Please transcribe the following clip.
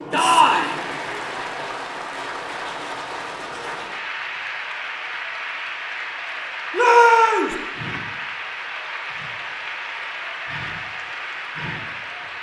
Die!